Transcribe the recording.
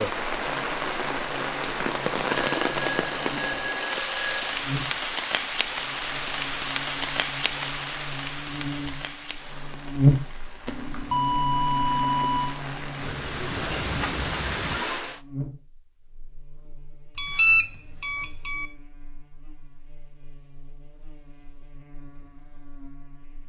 (no speech)